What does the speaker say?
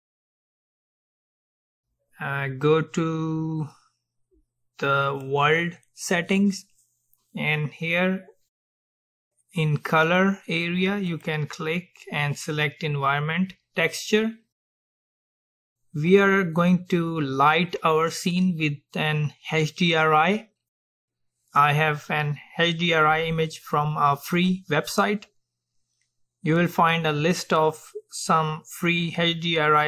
Go to the world settings, and here in color area you can click and select environment texture. We are going to light our scene with an HDRI. I have an HDRI image from a free website. You will find a list of some free HDRI